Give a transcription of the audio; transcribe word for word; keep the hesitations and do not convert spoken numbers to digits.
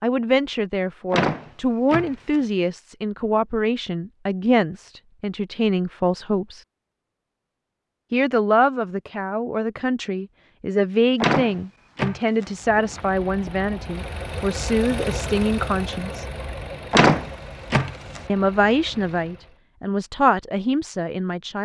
I would venture, therefore, to warn enthusiasts in cooperation against entertaining false hopes. Here the love of the cow or the country is a vague thing intended to satisfy one's vanity or soothe a stinging conscience. I am a Vaishnavite and was taught ahimsa in my childhood.